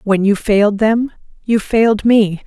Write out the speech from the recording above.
When you failed them, you failed me.